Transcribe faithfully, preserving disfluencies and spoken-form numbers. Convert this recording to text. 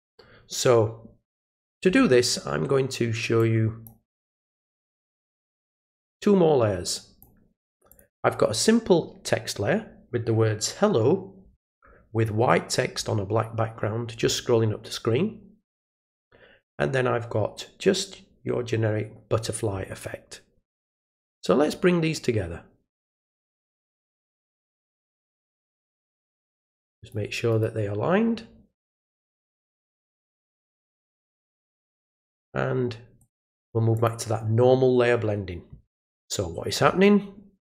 So to do this, I'm going to show you two more layers. I've got a simple text layer with the words hello with white text on a black background just scrolling up the screen. And then I've got just your generic butterfly effect. So let's bring these together. Just make sure that they are aligned. And we'll move back to that normal layer blending. So what is happening?